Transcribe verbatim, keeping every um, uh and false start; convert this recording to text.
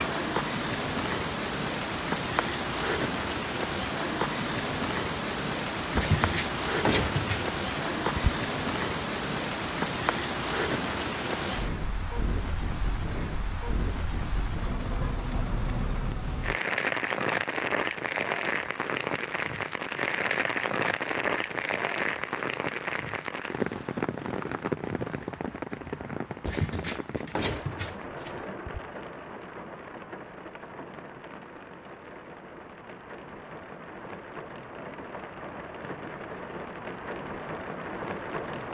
(no speech)